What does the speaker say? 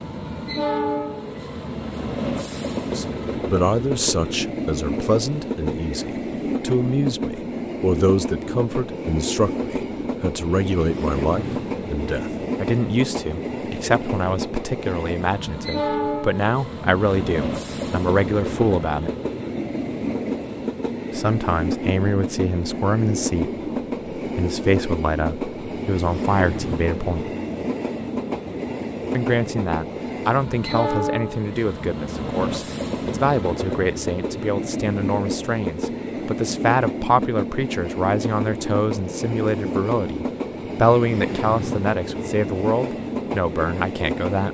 but either such as are pleasant and easy to amuse me, or those that comfort and instruct me how to regulate my life and death. I didn't used to, except when I was particularly imaginative, but now I really do. I'm a regular fool about it. Sometimes Amory would see him squirm in his seat, and his face would light up. He was on fire, to debate a point. And granting that, I don't think health has anything to do with goodness, of course. It's valuable to a great saint to be able to stand enormous strains, but this fad of popular preachers rising on their toes in simulated virility, bellowing that calisthenics would save the world? No, Bern, I can't go that.